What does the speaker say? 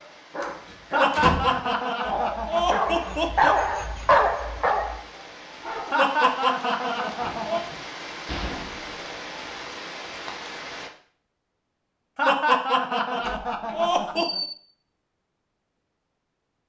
(no speech)